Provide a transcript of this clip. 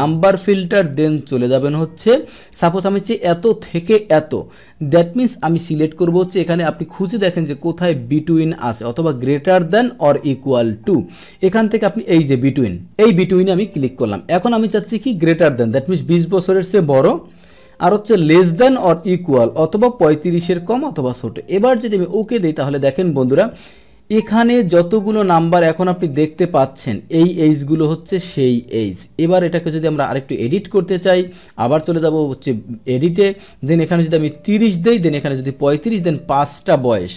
Number filter দেন চলে যাবেন হচ্ছে সাপোজ আমি হচ্ছে এত থেকে এত, দ্যাট মিনস আমি সিলেক্ট করব হচ্ছে এখানে আপনি খুঁজে দেখেন যে কোথায় বিটুইন আছে অথবা greater than or equal to, এখান থেকে আপনি এই যে বিটুইন, এই বিটুইনে আমি ক্লিক করলাম। এখন আমি চাচ্ছি কি গ্রেটার দেন, দ্যাট মিনস 20 বছরের চেয়ে বড়, আর হচ্ছে লেস দেন অর ইকুয়াল অথবা 35-এর কম অথবা ছোট। এবার যদি আমি ওকে দিই তাহলে দেখেন বন্ধুরা এখানে যতগুলো নাম্বার এখন আপনি দেখতে পাচ্ছেন এই এইজগুলো হচ্ছে সেই এইজ। এবার এটাকে যদি আমরা আরেকটু এডিট করতে চাই আবার চলে যাব হচ্ছে এডিটে, দেন এখানে যদি আমি 30 দেই, দেন এখানে যদি 35, দেন 5টা বয়স,